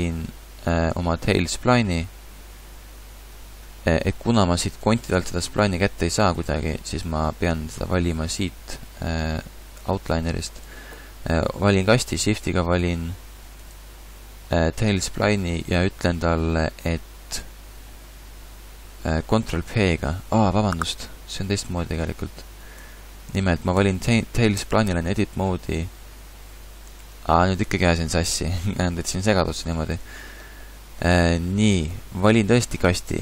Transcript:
oma tail spline'i, et kuna ma siit kontide alt seda spline'i kätte ei saa kuidagi, siis ma pean seda valima siit outlinerist. Valin kasti, shiftiga valin tail spline'i ja ütlen talle, et Ctrl P-ga, vabandust, see on teistmoodi tegelikult. Nimelt ma valin tail spline'il on edit mode'i, nüüd ikkagi ajasin sassi, tähendab siin segadusse niimoodi. Nii, valin tõesti kasti